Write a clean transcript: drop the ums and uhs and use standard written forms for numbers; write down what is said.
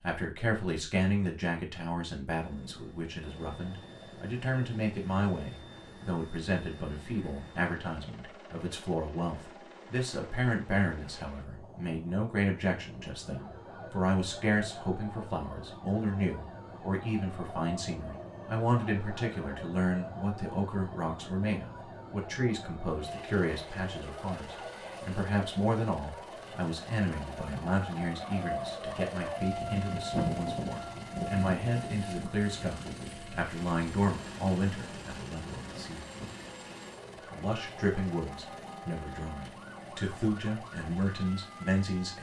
After carefully scanning the jagged towers and battlements with which it is roughened, I determined to make it my way, though it presented but a feeble advertisement of its floral wealth. This apparent barrenness, however, made no great objection just then, for I was scarce hoping for flowers, old or new, or even for fine scenery. I wanted in particular to learn what the ochre rocks were made of, what trees composed the curious patches of forest, and perhaps more than all, I was animated by a mountaineer's eagerness to get my feet into the snow once more, and my head into the clear sky, after lying dormant all winter at the level of the sea. Lush, dripping woods, never dry. To Thuja and Mertens, Menzies,